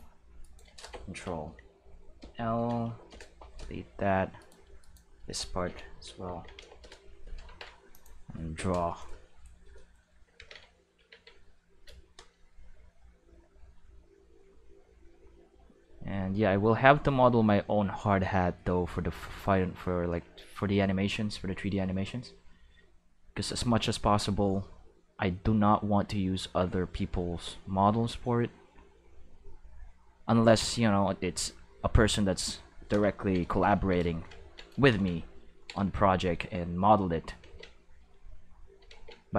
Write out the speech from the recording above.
Control L, delete that, this part as well, and draw. And yeah, I will have to model my own hard hat though for the for the animations, for the 3D animations, because as much as possible I do not want to use other people's models for it, unless, you know, it's a person that's directly collaborating with me on the project and modeled it.